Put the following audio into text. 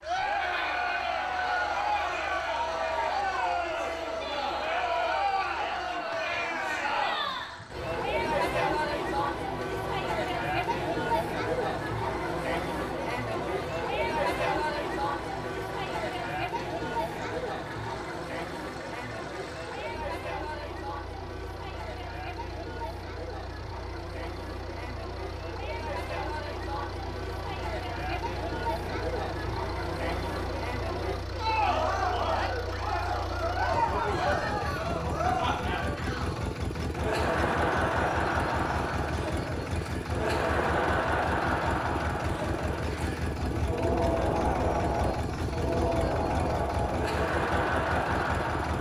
(no speech)